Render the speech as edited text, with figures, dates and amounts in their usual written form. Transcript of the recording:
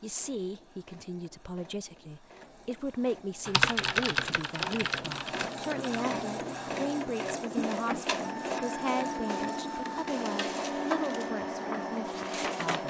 You see, he continued apologetically, it would make me seem so old to be their real father. Shortly after, Green Breeks was in the hospital, his head bandaged, but otherwise little the worse for his mission. Father,